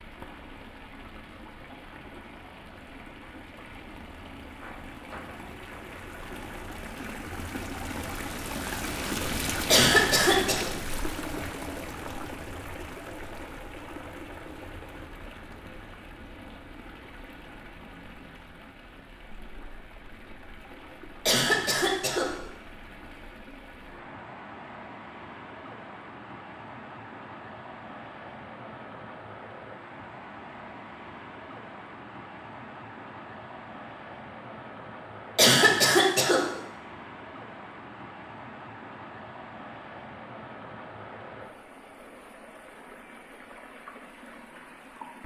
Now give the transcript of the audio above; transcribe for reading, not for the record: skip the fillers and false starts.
(no speech)